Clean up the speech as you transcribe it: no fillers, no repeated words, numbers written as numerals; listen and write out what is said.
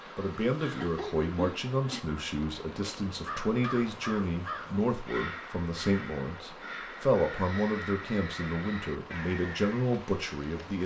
but a band of Iroquois marching on snowshoes a distance of 20 days' journey northward from the St. Lawrence, fell upon one of their camps in the winter and made a general butchery of the